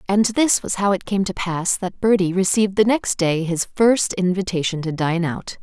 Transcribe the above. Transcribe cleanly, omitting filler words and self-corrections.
And this was how it came to pass that Bertie received the next day his first invitation to dine out.